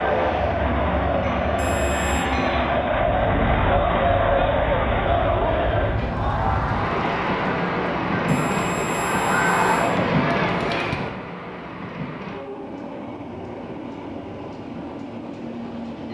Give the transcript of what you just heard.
(no speech)